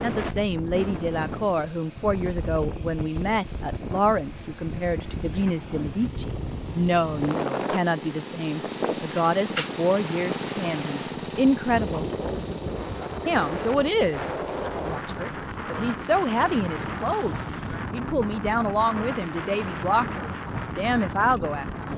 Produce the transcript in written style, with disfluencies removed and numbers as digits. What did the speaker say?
Not the same Lady Delacour whom 4 years ago, when we met at Florence, you compared to the Venus de Medici. No, it cannot be the same. A goddess of 4 years' standing. Incredible!" "So it is," said Rochfort; "but he's so heavy in his clothes, he'd pull me down along with him to Davy's locker. Damme if I'll go after him."